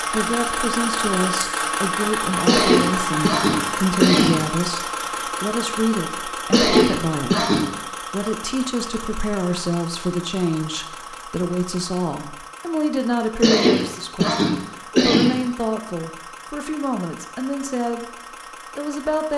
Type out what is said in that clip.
Er werd presumptuous, a great and awful lesson, continued the abbess. Let us read it, and profit by it. Let it teach us to prepare ourselves for the change that awaits us all. Emily did not appear to notice this question, but remained thoughtful for a few moments, and then said, "It was about that